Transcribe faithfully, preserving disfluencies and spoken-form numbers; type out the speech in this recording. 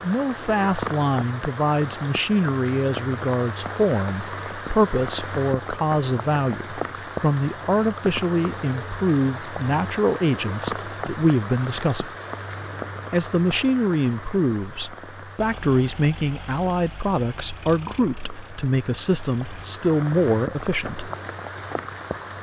No fast line divides machinery as regards form, purpose, or cause of value from the artificially improved natural agents that we have been discussing. As the machinery improves, factories making allied products are grouped to make a system still more efficient.